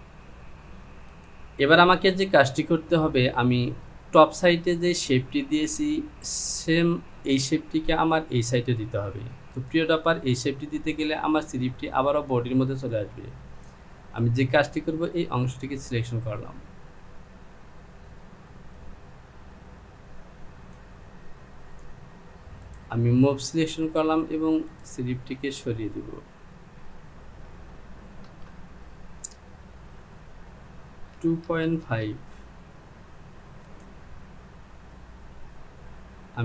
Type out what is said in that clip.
এবার আমাকে যে কাজটি করতে হবে, আমি টপ সাইডে যে শেপটি দিয়েছি সেম এই শেপটিকে আমার এই সাইডে দিতে হবে। তো প্রিয় টপার, এই শেপটি দিতে গেলে আমার স্লিপটি আবারও বডির মধ্যে চলে আসবে। আমি যে কাজটি করব, এই অংশটিকে সিলেকশন করলাম। আমি মুভ সিলেকশন করলাম এবং স্লিপটিকে সরিয়ে দিব। $2.5